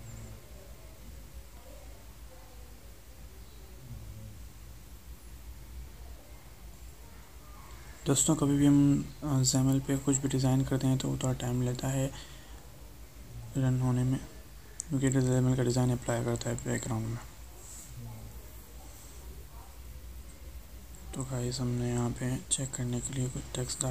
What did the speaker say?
दोस्तों कभी भी हम XAML पे कुछ भी डिज़ाइन करते हैं तो वो थोड़ा टाइम लेता है रन होने में, क्योंकि XAML का डिज़ाइन अप्लाई करता है बैकग्राउंड में। तो गाइस हमने यहाँ पे चेक करने के लिए कुछ टेक्स्ट